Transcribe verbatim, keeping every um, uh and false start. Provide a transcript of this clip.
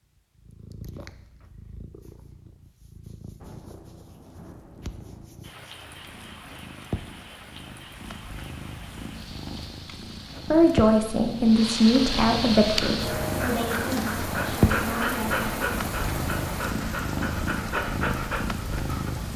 Rejoicing in this new tale of victory.